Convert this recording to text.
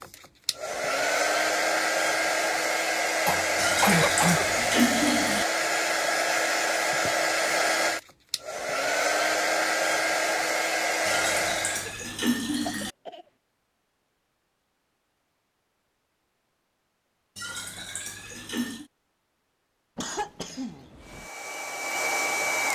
(no speech)